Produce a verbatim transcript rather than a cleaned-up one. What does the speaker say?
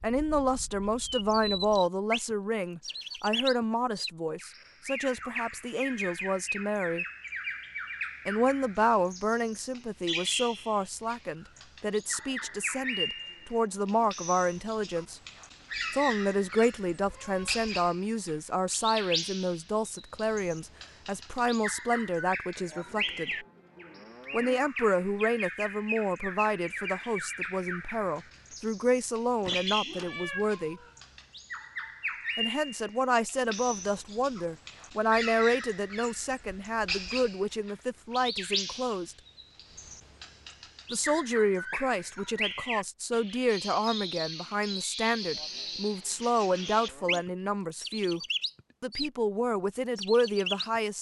And in the lustre most divine of all, the lesser ring, I heard a modest voice, such as perhaps the angel's was to Mary. And when the bow of burning sympathy was so far slackened that its speech descended towards the mark of our intelligence, song that as greatly doth transcend our muses, our sirens in those dulcet clarions, as primal splendor that which is reflected. When the Emperor who reigneth evermore provided for the host that was in peril, through grace alone, and not that it was worthy. And hence at what I said above dost wonder, when I narrated that no second had the good which in the fifth light is enclosed. The soldiery of Christ, which it had cost so dear to arm again behind the standard, moved slow and doubtful and in numbers few. The people were within it worthy of the highest